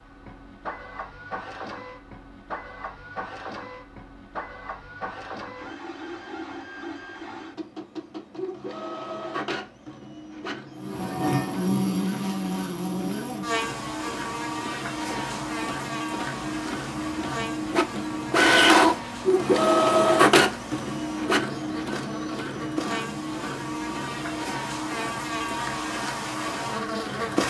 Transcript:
(no speech)